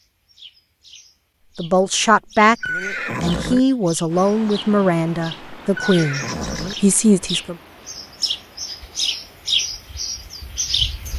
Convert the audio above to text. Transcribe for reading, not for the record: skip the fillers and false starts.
The bolt shot back, and he was alone with Miranda, the queen. He seized his